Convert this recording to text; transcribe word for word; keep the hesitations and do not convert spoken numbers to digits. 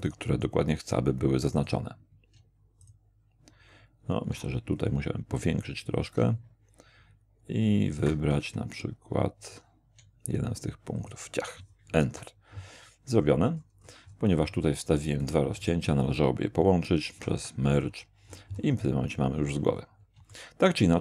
które dokładnie chcę, aby były zaznaczone. No, myślę, że tutaj musiałem powiększyć troszkę i wybrać na przykład jeden z tych punktów. Ciach. Enter. Zrobione. Ponieważ tutaj wstawiłem dwa rozcięcia, należałoby je połączyć przez merge i w tym momencie mamy już z głowy. Tak czy inaczej,